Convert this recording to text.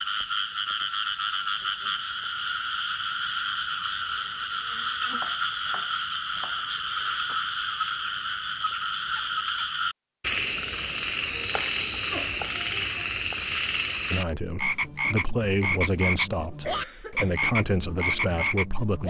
Behind him, the play was again stopped, and the contents of the dispatch were publicly